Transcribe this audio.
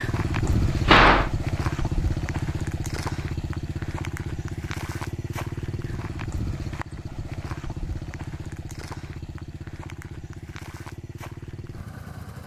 (no speech)